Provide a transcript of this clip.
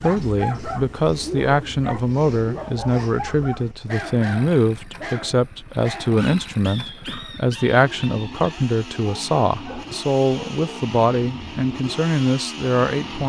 Thirdly, because the action of a motor is never attributed to the thing moved, except as to an instrument, as the action of a carpenter to a saw, soul with the body, and concerning this there are 8 points.